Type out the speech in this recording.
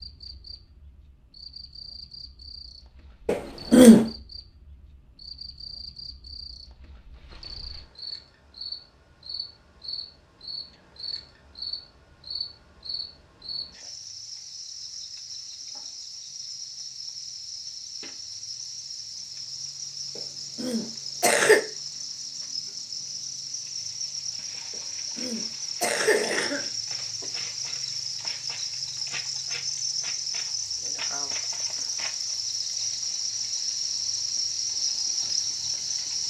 (no speech)